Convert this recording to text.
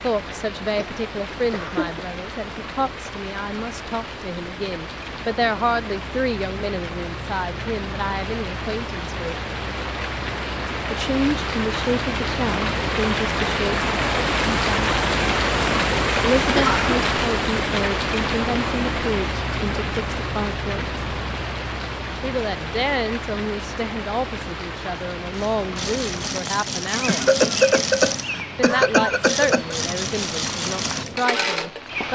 thought such a very particular friend of my brother's that if he talks to me I must talk to him again, but there are hardly 3 young men in the room besides him that I have any acquaintance with." A change in the shape of the sound changes the shape of circumstance. Elizabeth makes her the error in condensing the page into fixed apart words. "People that dance only stand opposite each other in a long room for half an hour. In that light certainly their resemblance is not striking, but